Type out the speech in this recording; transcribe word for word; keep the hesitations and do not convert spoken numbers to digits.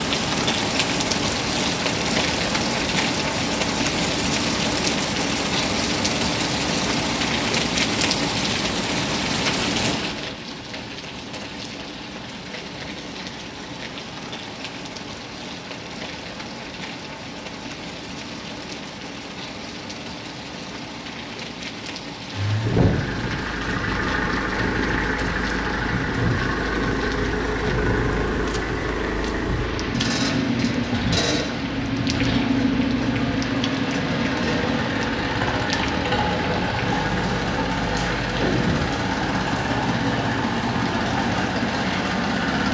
(no speech)